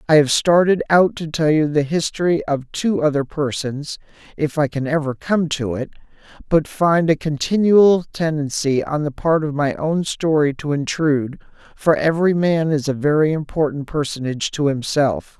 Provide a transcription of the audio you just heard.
I have started out to tell you the history of 2 other persons, if I can ever come to it, but find a continual tendency on the part of my own story to intrude, for every man is a very important personage to himself.